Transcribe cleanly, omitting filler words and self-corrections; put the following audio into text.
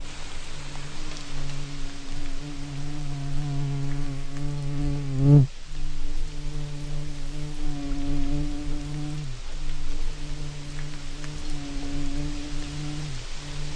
(no speech)